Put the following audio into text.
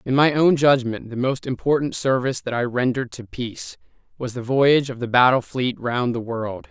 In my own judgment, the most important service that I rendered to peace was the voyage of the battle fleet round the world.